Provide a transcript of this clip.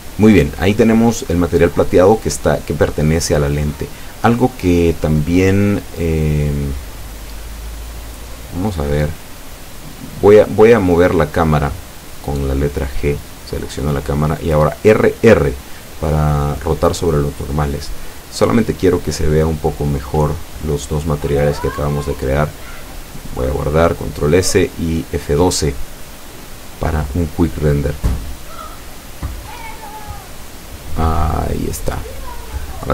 Muy bien, ahí tenemos el material plateado que pertenece a la lente. Algo que también vamos a ver, voy a mover la cámara con la letra G, selecciono la cámara y ahora RR para rotar sobre los normales. Solamente quiero que se vea un poco mejor los dos materiales que acabamos de crear. Voy a guardar, control S y F12 para un quick render. Ahí está.